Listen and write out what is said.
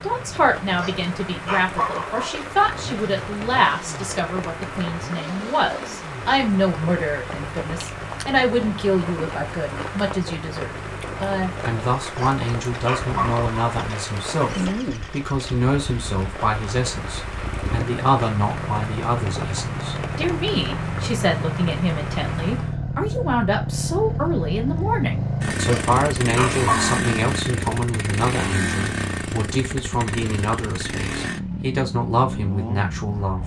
Dawn's heart now began to beat rapidly, for she thought she would at last discover what the Queen's name was. I'm no murderer, thank goodness, and I wouldn't kill you if I could, much as you deserve. And thus one angel does not know another as himself, because he knows himself by his essence, and the other not by the other's essence. Dear me, she said, looking at him intently, are you wound up so early in the morning? So far as an angel has something else in common with another angel, or differs from him in other respects, he does not love him with natural love.